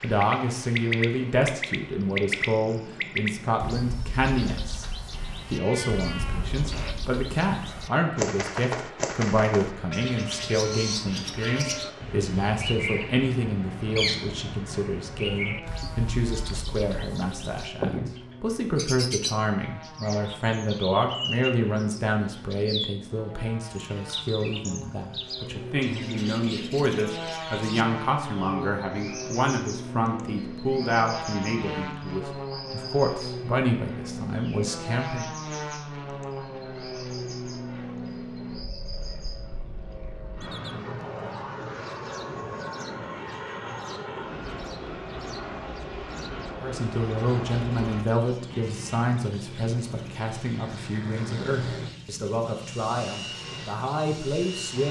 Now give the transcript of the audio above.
The dog is singularly destitute in what is called in Scotland candiness. He also wants patience, but the cat, armed with this gift, combined with cunning and skill gained from experience, is master for anything in the fields which she considers game and chooses to square her mustache at. Pussy prefers the charming, while our friend the dog merely runs down his prey and takes little pains to show skill even in that. Which I think has been known before this as a young costermonger having one of his front teeth pulled out to enable him to whistle. Of course, Bunny by this time was scampering. Until the old gentleman in velvet gives signs of his presence by casting up a few grains of earth. It's the rock of triumph, the high place where